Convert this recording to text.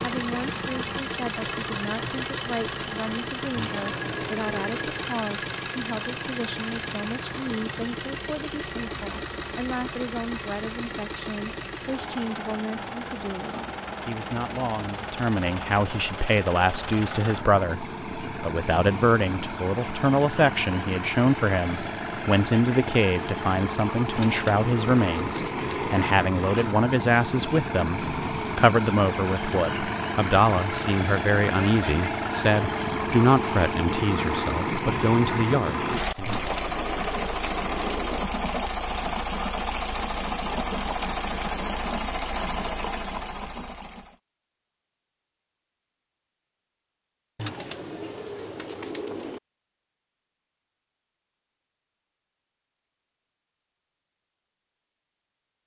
Having once seriously said that he did not think it right to run into danger without adequate cause, he held his position with so much ease that he could afford to be playful, and laugh at his own dread of infection, his changeableness, and credulity. He was not long in determining how he should pay the last dues to his brother, but without adverting to the little paternal affection he had shown for him, went into the cave to find something to enshroud his remains, and having loaded one of his asses with them, covered them over with wood. Abdalla, seeing her very uneasy, said, "Do not fret and tease yourself, but go into the yard."